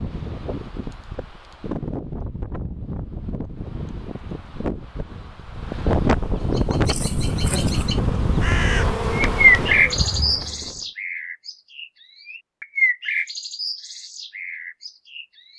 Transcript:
(no speech)